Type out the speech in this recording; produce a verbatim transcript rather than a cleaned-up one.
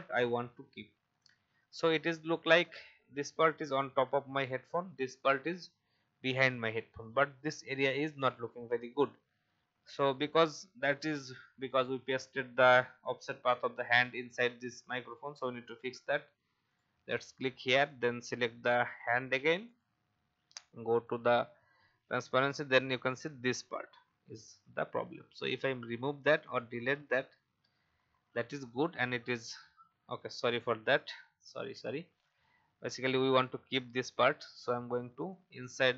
I want to keep. So it is look like this part is on top of my headphone, this part is behind my headphone, but this area is not looking very good. So because that is because we pasted the offset path of the hand inside this microphone, so we need to fix that. Let's click here, then select the hand again, go to the transparency, then you can see this part is the problem. So if I remove that or delete that, that is good, and it is okay. Sorry for that, sorry sorry basically we want to keep this part, so I'm going to inside